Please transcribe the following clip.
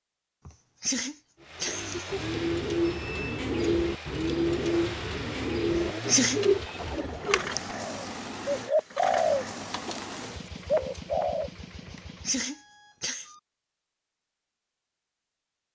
(no speech)